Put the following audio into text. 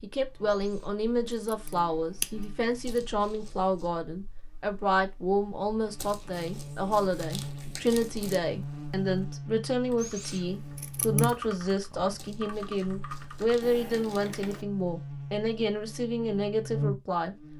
He kept dwelling on images of flowers. He fancied a charming flower garden, a bright, warm, almost hot day, a holiday, Trinity Day. And then, returning with the tea, could not resist asking him again whether he didn't want anything more, and again receiving a negative reply